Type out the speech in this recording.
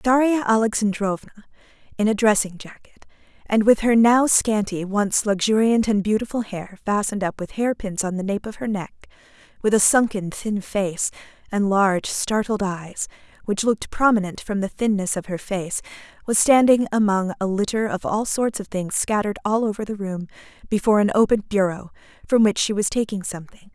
Darya Alexandrovna, in a dressing jacket, and with her now scanty, once luxuriant and beautiful hair fastened up with hairpins on the nape of her neck, with a sunken, thin face and large, startled eyes, which looked prominent from the thinness of her face, was standing among a litter of all sorts of things scattered all over the room, before an open bureau, from which she was taking something.